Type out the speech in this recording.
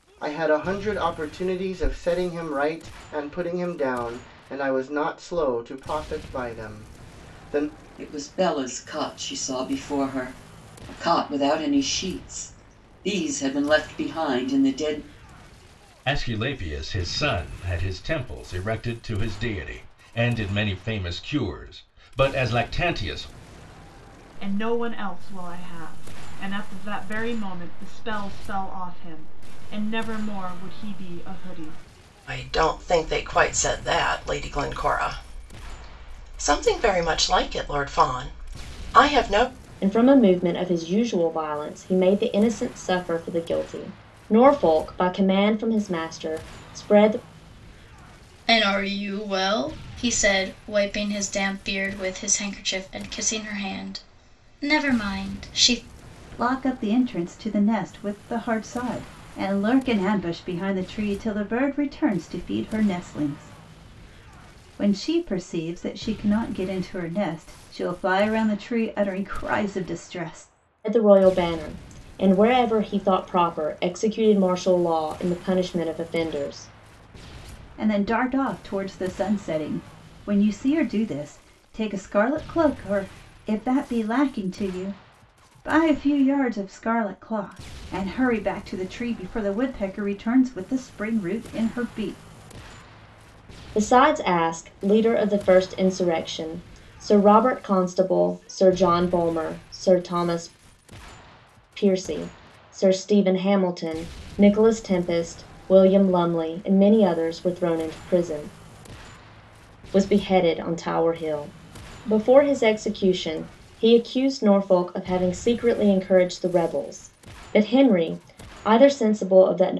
I had 100 opportunities of setting him right and putting him down, and I was not slow to profit by them. Then it was Bella's cot she saw before her, a cot without any sheets. These had been left behind in the dead. Aesculapius, his son, had his temples erected to his deity, and did many famous cures. But as Lactantius, and no one else will I have. And at that very moment the spells fell off him, and never more would he be a hoodie. I don't think they quite said that, Lady Glencora. Something very much like it, Lord Fawn. I have no... And from a movement of his usual violence, he made the innocent suffer for the guilty. Norfolk, by command from his master, spread the... And are you well? He said, wiping his damp beard with his handkerchief and kissing her hand. Never mind, she... Lock up the entrance to the nest with the hard sod, and lurk in ambush behind the tree till the bird returns to feed her nestlings. When she perceives that she cannot get into her nest, she will fly around the tree uttering cries of distress. At the royal banner, and wherever he thought proper, executed martial law in the punishment of offenders. And then dart off towards the sun setting. When you see her do this, take a scarlet cloak, or, if that be lacking to you, buy a few yards of scarlet cloth, and hurry back to the tree before the woodpecker returns with the spring root in her beak. Besides Aske, leader of the first insurrection, Sir Robert Constable, Sir John Bulmer, Sir Thomas Piercy, Sir Stephen Hamilton, Nicholas Tempest, William Lumley, and many others were thrown into prison. Was beheaded on Tower Hill. Before his execution, he accused Norfolk of having secretly encouraged the rebels, but Henry, either sensible of that